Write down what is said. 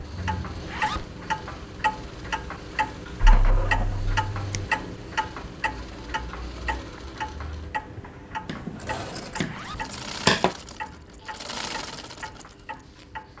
(no speech)